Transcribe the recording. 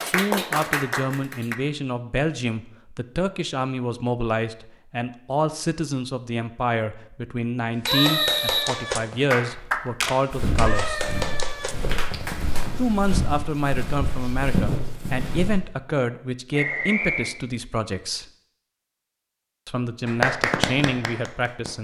Soon after the German invasion of Belgium, the Turkish army was mobilized, and all citizens of the empire between 19 and 45 years were called to the colors. 2 months after my return from America, an event occurred which gave impetus to these projects. From the gymnastic training we had practiced